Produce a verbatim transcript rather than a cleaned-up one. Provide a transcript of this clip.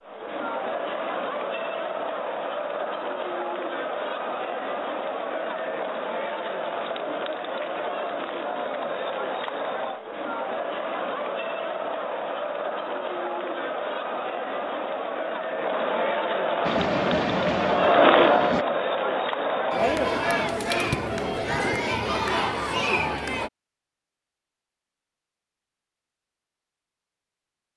(no speech)